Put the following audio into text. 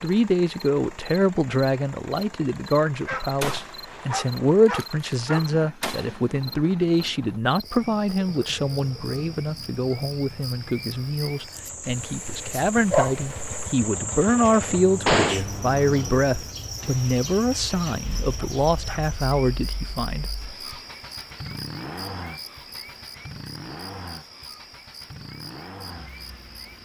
3 days ago, a terrible dragon alighted in the gardens of the palace and sent word to Princess Zenza that if within 3 days she did not provide him with someone brave enough to go home with him and cook his meals and keep his cavern tidy, he would burn our fields with his fiery breath. But never a sign of the lost half hour did he find.